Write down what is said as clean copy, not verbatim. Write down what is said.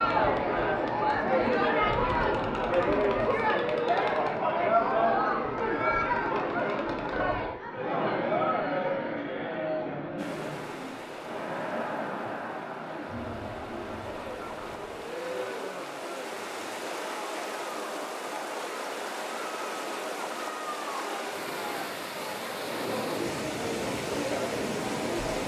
(no speech)